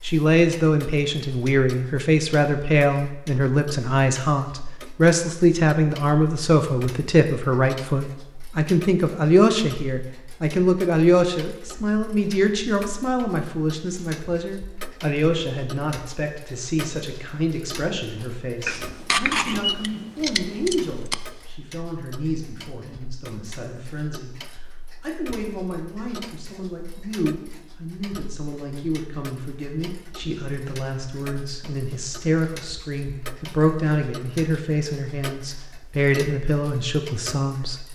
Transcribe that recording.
She lay as though impatient and weary, her face rather pale, and her lips and eyes hot, restlessly tapping the arm of the sofa with the tip of her right foot. I can think of Alyosha here. I can look at Alyosha. Smile at me, dear Chiro. Smile at my foolishness and my pleasure. Alyosha had not expected to see such a kind expression in her face. Why did you not come before me, angel? She fell on her knees before him, as though in a sudden frenzy. I've been waiting all my life for someone like you. I knew that someone like you would come and forgive me. She uttered the last words in an hysterical scream. It broke down again, hid her face in her hands, buried it in the pillow, and shook with sobs.